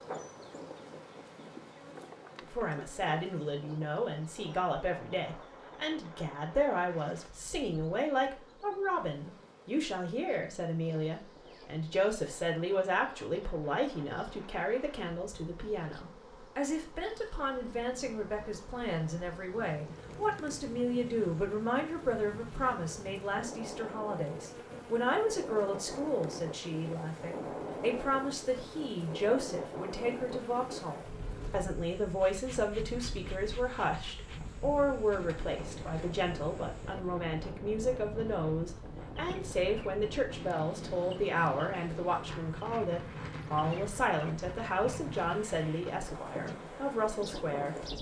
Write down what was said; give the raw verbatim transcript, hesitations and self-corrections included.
For I'm a sad invalid, you know, and see Gollop every day. And gad, there I was, singing away like a robin. You shall hear, said Amelia. And Joseph Sedley was actually polite enough to carry the candles to the piano. As if bent upon advancing Rebecca's plans in every way, what must Amelia do but remind her brother of a promise made last Easter holidays? When I was a girl at school, said she, laughing, a promise that he, Joseph, would take her to Vauxhall. Presently the voices of the two speakers were hushed, or were replaced by the gentle but unromantic music of the nose, and save when the church bells tolled the hour and the watchman called it, all was silent at the house of John Sedley, Esquire, of Russell Square,